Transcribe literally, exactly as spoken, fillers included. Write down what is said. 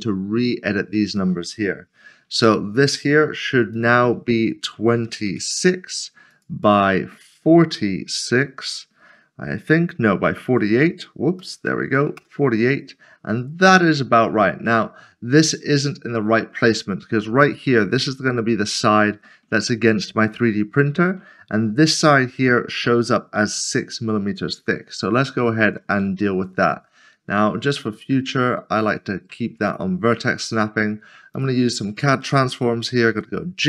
to re-edit these numbers here. So this here should now be twenty-six by forty-six, I think, no, by forty-eight, whoops, there we go, forty-eight, and that is about right. Now, this isn't in the right placement, because right here, this is going to be the side that's against my three D printer, and this side here shows up as six millimeters thick. So let's go ahead and deal with that. Now, just for future, I like to keep that on vertex snapping. I'm going to use some C A D transforms here. I'm going to go